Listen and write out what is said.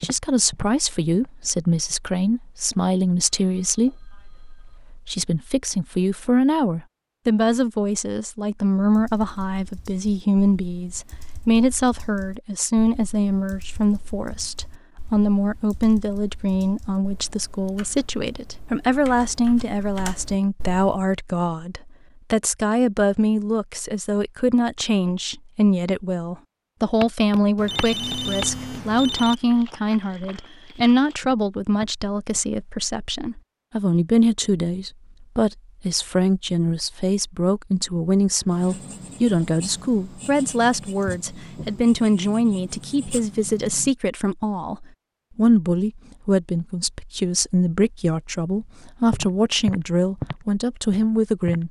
"She's got a surprise for you," said Mrs. Crane, smiling mysteriously. "She's been fixing for you for an hour." The buzz of voices, like the murmur of a hive of busy human bees, made itself heard as soon as they emerged from the forest, on the more open village green on which the school was situated. "From everlasting to everlasting, thou art God. That sky above me looks as though it could not change, and yet it will." The whole family were quick, brisk, loud-talking, kind-hearted, and not troubled with much delicacy of perception. "I've only been here 2 days, but," his frank, generous face broke into a winning smile, "you don't go to school." Fred's last words had been to enjoin me to keep his visit a secret from all. One bully, who had been conspicuous in the brickyard trouble, after watching a drill, went up to him with a grin.